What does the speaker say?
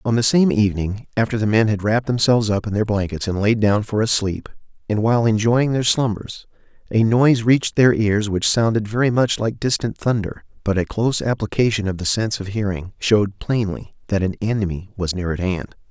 On the same evening, after the men had wrapped themselves up in their blankets and laid down for a sleep, and while enjoying their slumbers, a noise reached their ears which sounded very much like distant thunder, but a close application of the sense of hearing showed plainly that an enemy was near at hand.